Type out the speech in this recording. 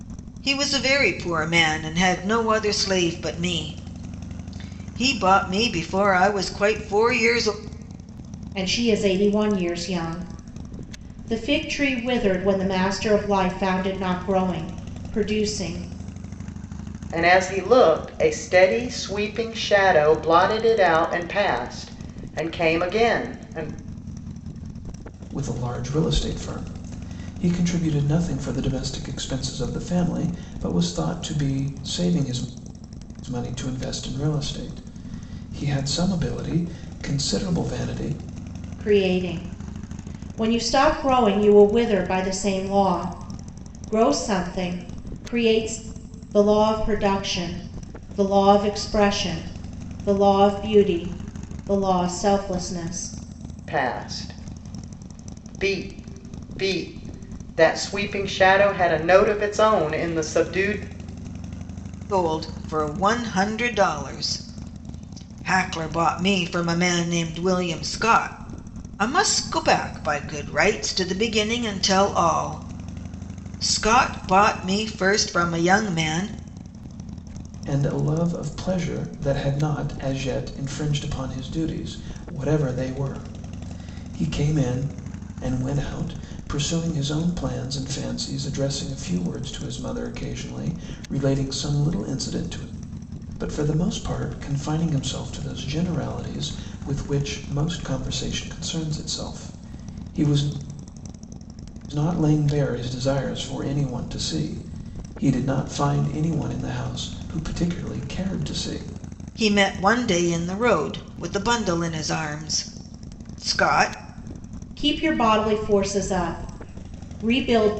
He was a very poor man and had no other slave but me. He bought me before I was quite 4 years old. And she is 81 years young. The fig tree withered when the Master of Life found it not growing, producing. And as he looked, a steady, sweeping shadow blotted it out and passed, and came again. With a large real estate firm. He contributed nothing for the domestic expenses of the family, but was thought to be saving his money to invest in real estate. He had some ability, considerable vanity. Creating. When you stop growing, you will wither by the same law. Grow something, creates the law of production, the law of expression, the law of beauty, the law of selflessness. Past. Beat, beat. That sweeping shadow had a note of its own in the subdued gold for $100. Hackler bought me from a man named William Scott. I must go back by good rights to the beginning and tell all. Scott bought me first from a young man, and a love of pleasure that had not as yet infringed upon his duties, whatever they were. He came in and went out, pursuing his own plans and fancies, addressing a few words to his mother occasionally, relating some little incident to it, but for the most part confining himself to those generalities with which most conversation concerns itself. He was not laying bare his desires for anyone to see. He did not find anyone in the house who particularly cared to see. He met one day in the road with a bundle in his arms. Scott, keep your bodily forces up. Rebuild